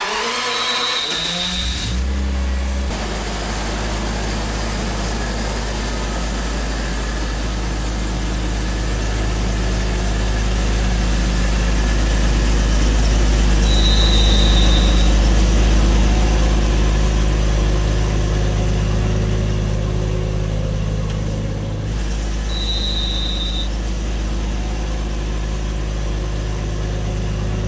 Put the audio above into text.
(no speech)